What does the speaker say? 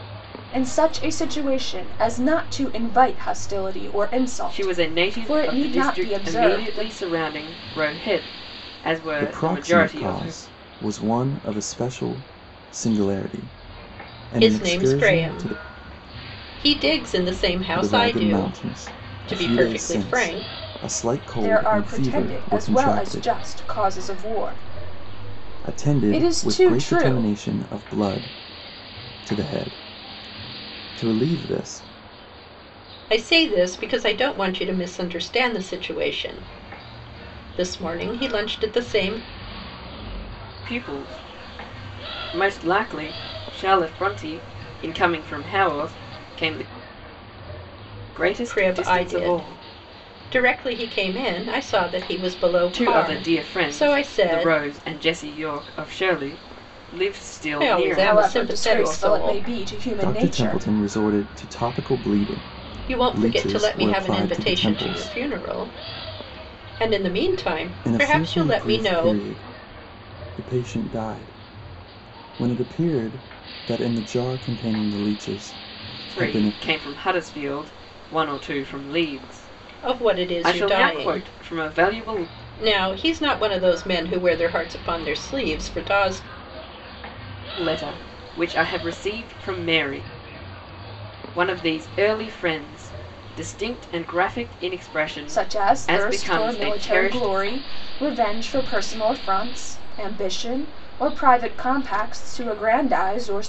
in such a situation as not to invite hostility or insult. She was a native of the district immediately surrounding Rohit, as were the majority of her. Was one of a special singularity. His name's Graham. He digs in the same house I do. To be perfectly frank, a slight cold there are pretended as well as just causes of war. Attended with great determination of blood to the head. To relieve this, I say this because I don't want you to misunderstand the situation. This morning he lunched at the same pupils. Most likely, Charlotte Bronte, in coming from Haworth, came the greatest distance of all. Directly he came in, I saw that he was below par. 2 other dear friends, so I said, the Rose and Jessie York of Shirley, lived still near. However disgraceful it may be to human nature. Dr. Templeton resorted to topical bleeding. You won't forget to let me have an invitation to your funeral. And in the meantime, perhaps you'll let me know. The patient died. When it appeared that in the jar containing the leeches 3 came from Huddersfield, 1 or 2 from Leeds. Of what it is you're dying. I shall now quote from a valuable... Now, he's not one of those men who wear their hearts upon their sleeves for Dawes. Letter, which I have received from Mary, one of these early friends, distinct and graphic in expression, such as thirst for military glory, revenge for personal affronts, ambition, or private compacts to aggrandize or